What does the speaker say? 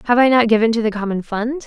Have I not given to the common fund?